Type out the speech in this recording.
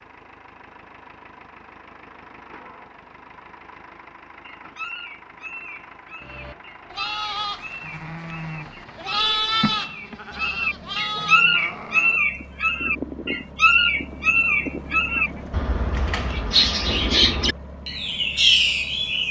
(no speech)